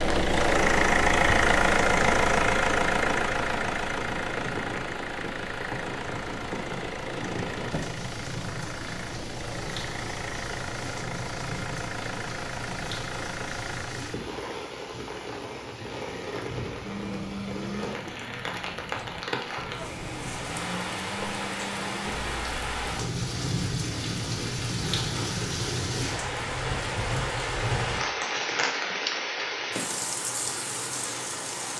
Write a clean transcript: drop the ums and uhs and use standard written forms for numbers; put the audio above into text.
(no speech)